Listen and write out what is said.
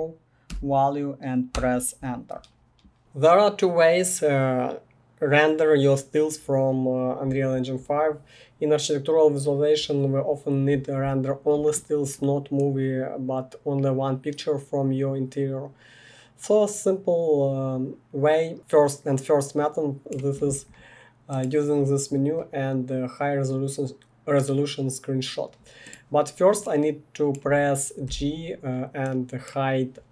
value and press enter. There are two ways render your stills from Unreal Engine 5. In architectural visualization, we often need to render only stills, not movie, but only one picture from your interior. So a simple way, first method, this is using this menu and high resolution screenshot. But first I need to press G and hide